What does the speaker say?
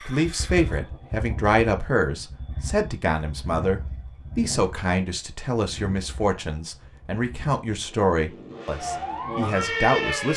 The Leaf's favorite, having dried up hers, said to Ganem's mother, "Be so kind as to tell us your misfortunes, and recount your story. He has doubtless listened